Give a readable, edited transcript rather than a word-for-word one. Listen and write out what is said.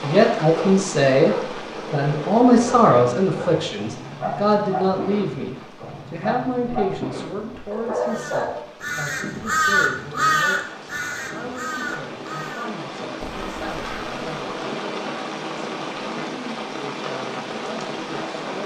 Yet I can say that in all my sorrows and afflictions, God did not leave me. To have my patience work towards himself, as he can save me.